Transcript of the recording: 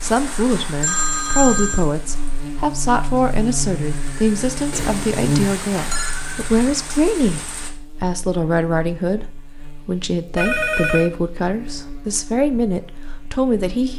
Some foolish men, probably poets, have sought for and asserted the existence of the ideal girl. "But where is Granny?" asked Little Red Riding Hood, when she had thanked the brave woodcutters. "This very minute told me that he